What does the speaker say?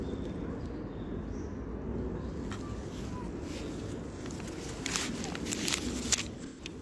(no speech)